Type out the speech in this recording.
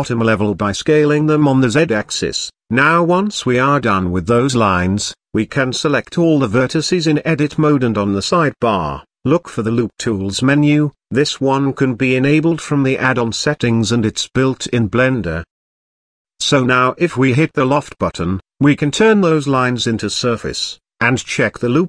bottom level by scaling them on the Z-axis. Now once we are done with those lines, we can select all the vertices in edit mode and on the sidebar, look for the Loop Tools menu. This one can be enabled from the add-on settings and it's built in Blender. So now if we hit the Loft button, we can turn those lines into surface, and check the Loop